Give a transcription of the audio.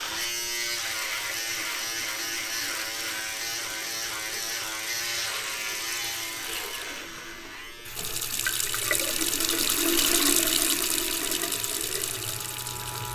(no speech)